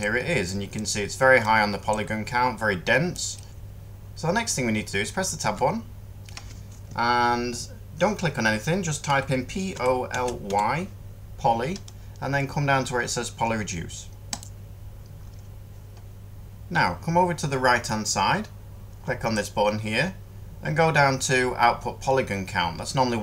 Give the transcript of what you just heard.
here it is, and you can see it's very high on the polygon count, very dense. So the next thing we need to do is press the tab button, and don't click on anything, just type in P-O-L-Y, poly, and then come down to where it says poly reduce. Now come over to the right hand side, click on this button here, and go down to output polygon count. That's normally